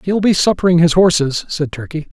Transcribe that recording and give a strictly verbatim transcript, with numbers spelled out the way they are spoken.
"He'll be suppering his horses," said Turkey.